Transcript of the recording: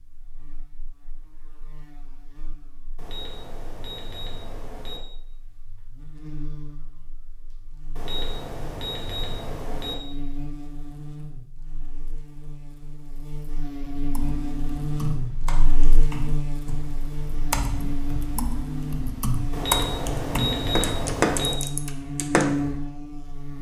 (no speech)